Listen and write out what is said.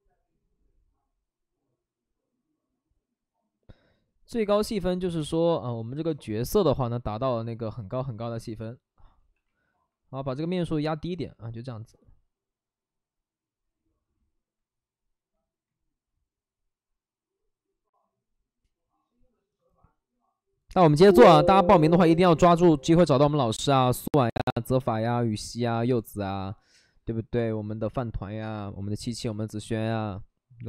最高细分就是说我们这个角色的话呢，达到了那个很高很高的细分。好，把这个面数压低一点就这样子。那我们接着做大家报名的话一定要抓住机会找到我们老师苏婉呀、泽法呀、雨熙呀、柚子对不对？我们的饭团呀、我们的七七、我们的子轩呀，